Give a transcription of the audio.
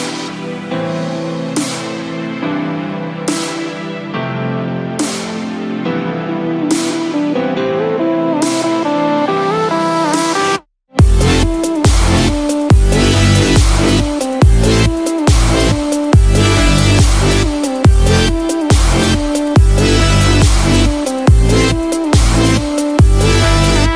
(no speech)